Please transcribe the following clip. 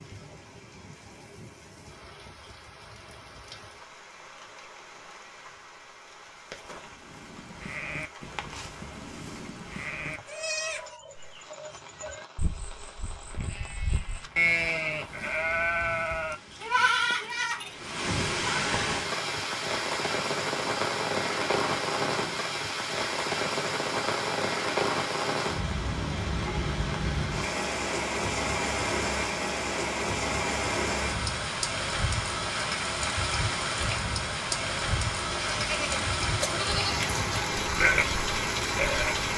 (no speech)